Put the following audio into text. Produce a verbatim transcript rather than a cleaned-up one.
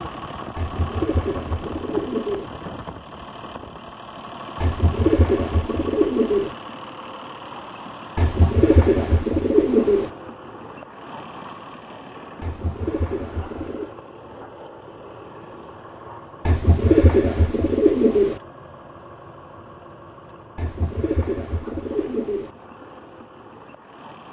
(no speech)